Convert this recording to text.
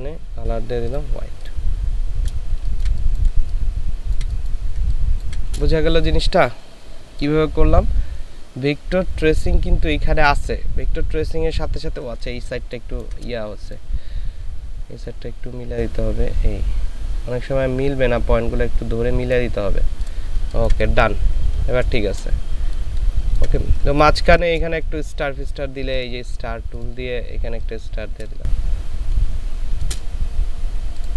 colour দিয়ে দিলাম white বোঝা গেল জিনিসটা কিভাবে করলাম ভেক্টর ট্রেসিং কিন্তু এখানে আছে ভেক্টর ট্রেসিং এর সাথে সাথে আচ্ছা এই সাইডটা একটু হচ্ছে এই সাইডটা একটু মিলাই দিতে হবে এই অনেক সময় মিলবে না পয়েন্টগুলো একটু ধরে মিলাই দিতে হবে ওকে ডান এবার ঠিক আছে ওকে তো মাঝখানে এখানে একটু স্টার দিলে এই যে স্টার টুল দিয়ে এখানে একটা স্টার দিয়ে দিলাম